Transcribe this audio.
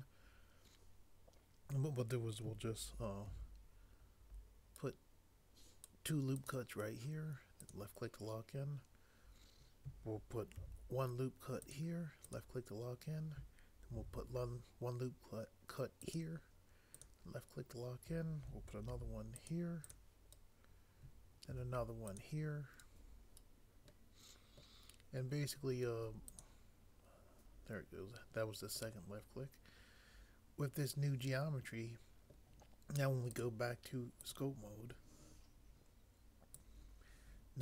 And what we'll do is we'll just put 2 loop cuts right here, left click to lock in. We'll put 1 loop cut here, left click to lock in. Then we'll put 1 loop cut here, left click to lock in. We'll put another one here, and another one here. And basically, there it goes. That was the second left click. With this new geometry, now when we go back to scope mode,